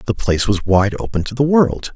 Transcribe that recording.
The place was wide open to the world.